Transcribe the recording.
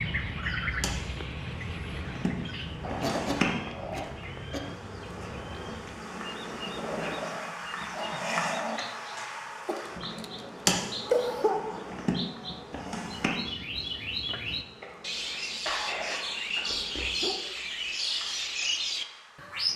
(no speech)